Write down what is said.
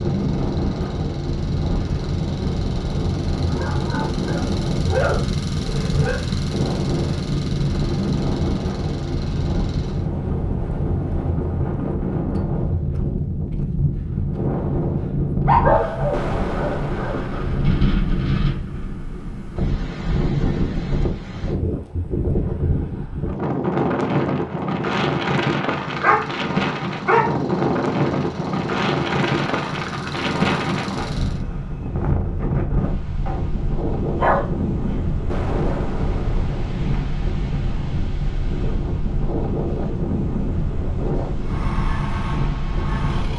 (no speech)